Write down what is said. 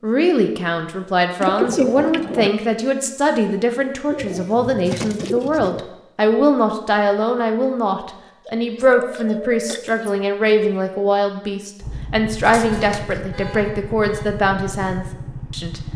Really, Count, replied Franz, one would think that you had studied the different tortures of all the nations of the world. I will not die alone, I will not. And he broke from the priest, struggling and raving like a wild beast, and striving desperately to break the cords that bound his hands.